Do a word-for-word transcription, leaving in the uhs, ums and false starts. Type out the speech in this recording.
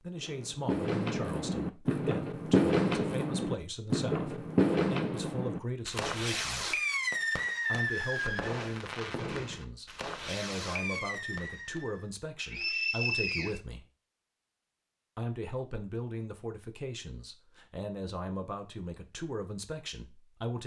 then a shade smaller than Charleston. Then, too, it's a famous place in the South, and it was full of great associations. I'm to help in building the fortifications, and as I am about to make a tour of inspection, I will take you with me. I am to help in building the fortifications, and as I am about to make a tour of inspection, I will take